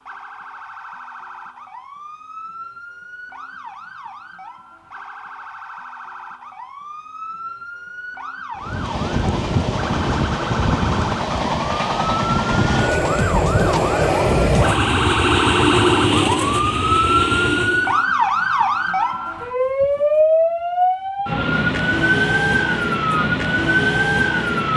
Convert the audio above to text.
(no speech)